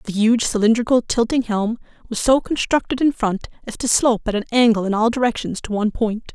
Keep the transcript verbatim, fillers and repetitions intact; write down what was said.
The huge cylindrical tilting helm was so constructed in front as to slope at an angle in all directions to one point.